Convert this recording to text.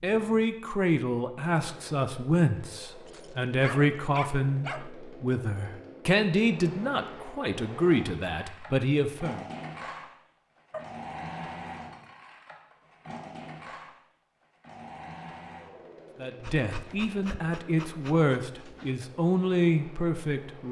Every cradle asks us whence, and every coffin whither. Candide did not quite agree to that, but he affirmed. That death, even at its worst, is only perfect